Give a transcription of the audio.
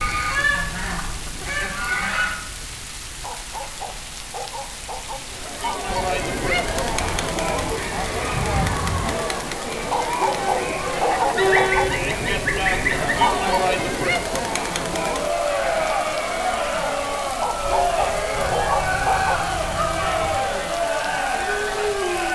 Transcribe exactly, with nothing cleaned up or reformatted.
(no speech)